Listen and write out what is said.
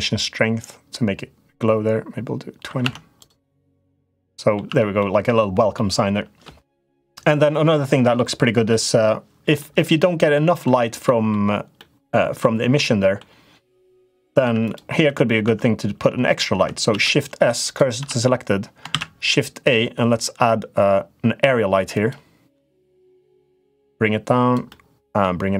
strength to make it glow there. Maybe we'll do 20. So there we go, like a little welcome sign there. And then another thing that looks pretty good is if you don't get enough light from the emission there, then here could be a good thing to put an extra light. So Shift S, cursor to selected, Shift A, and let's add an area light here. Bring it down, bring it